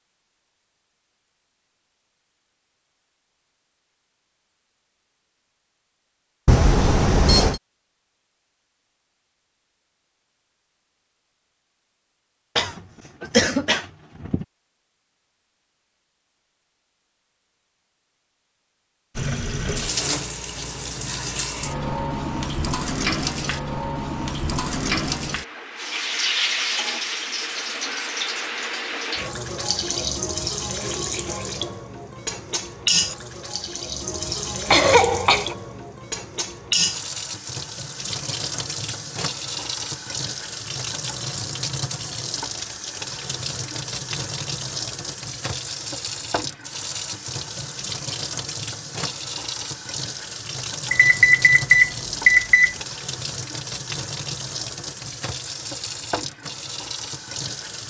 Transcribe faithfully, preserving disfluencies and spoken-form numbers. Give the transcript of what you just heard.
(no speech)